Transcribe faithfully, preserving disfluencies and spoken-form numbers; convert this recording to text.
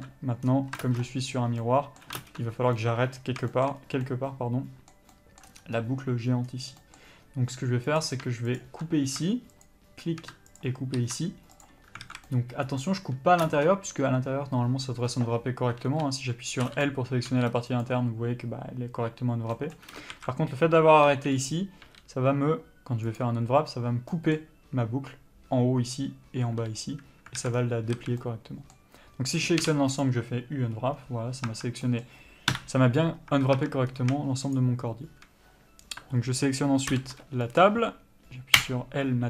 Maintenant, comme je suis sur un miroir, il va falloir que j'arrête quelque part, quelque part pardon, la boucle géante ici. Donc ce que je vais faire, c'est que je vais couper ici, clic et couper ici. Donc attention, je coupe pas à l'intérieur, puisque à l'intérieur, normalement, ça devrait s'enwrapper correctement. Hein. Si j'appuie sur L pour sélectionner la partie interne, vous voyez que bah, elle est correctement unwrappée. Par contre, le fait d'avoir arrêté ici, ça va me, quand je vais faire un unwrap, ça va me couper ma boucle en haut ici et en bas ici, et ça va la déplier correctement. Donc si je sélectionne l'ensemble, je fais U unwrap, voilà, ça m'a sélectionné, ça m'a bien unwrappé correctement l'ensemble de mon cordier. Donc je sélectionne ensuite la table, j'appuie sur L, ma